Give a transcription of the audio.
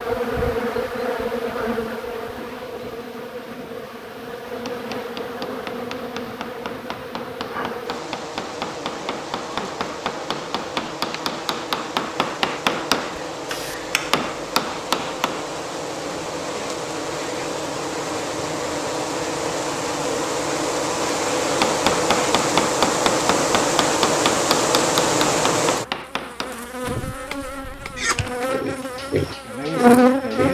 (no speech)